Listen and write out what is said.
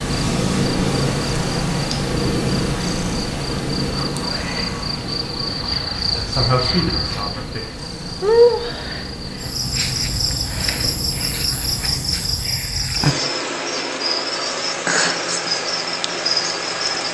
Somehow she didn't stop at me.